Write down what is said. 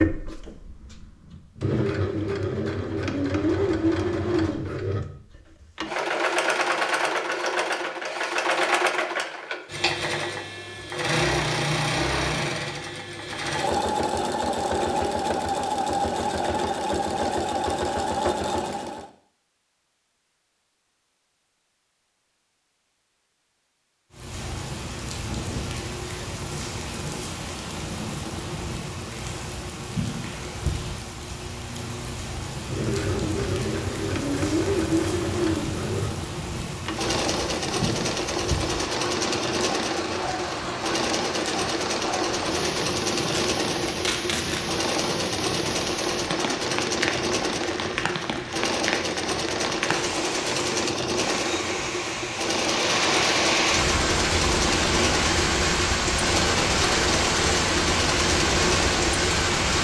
(no speech)